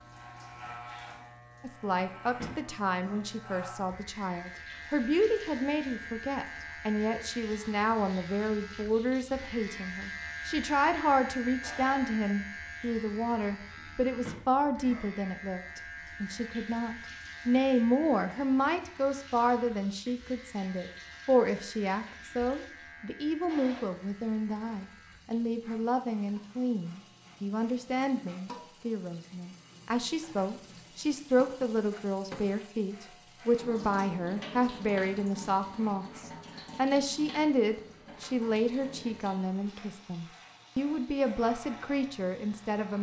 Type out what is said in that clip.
Life up to the time when she first saw the child. Her beauty had made her forget, and yet she was now on the very borders of hating her. She tried hard to reach down to him through the water, but it was far deeper than it looked, and she could not. Nay, more, her might goes farther than she could send it, for if she act so, the evil mood will wither and die, and leave her loving and clean. Do you understand me, dear Rosamond?" As she spoke, she stroked the little girl's bare feet, which were by her, half buried in the soft moss, and as she ended she laid her cheek on them and kissed them. "You would be a blessed creature instead of a